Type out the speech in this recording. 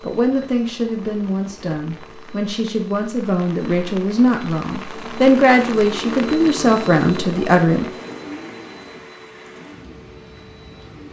But when the thing should have been once done, when she should once have owned that Rachel was not wrong, then gradually she could bring herself round to the utterance.